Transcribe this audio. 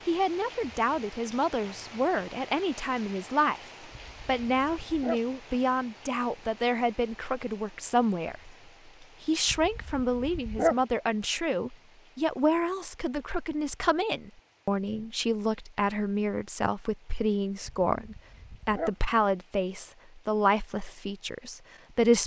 He had never doubted his mother's word at any time in his life, but now he knew beyond doubt that there had been crooked work somewhere. He shrank from believing his mother untrue, yet where else could the crookedness come in? In the morning she looked at her mirrored self with pitying scorn, at the pallid face, the lifeless features, the